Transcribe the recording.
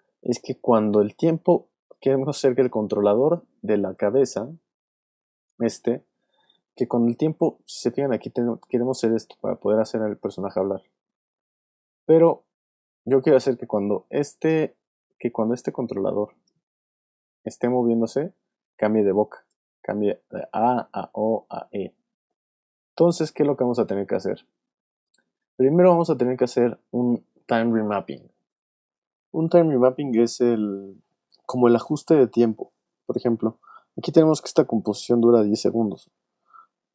es que cuando el tiempo queremos hacer que el controlador de la cabeza, que con el tiempo, si se fijan aquí, queremos hacer esto para poder hacer al personaje hablar. Pero yo quiero hacer que cuando este controlador esté moviéndose, cambie de boca, cambie de A a O a E. Entonces, ¿qué es lo que vamos a tener que hacer? Primero vamos a tener que hacer un time remapping. Un time remapping es como el ajuste de tiempo. Por ejemplo, aquí tenemos que esta composición dura 10 segundos.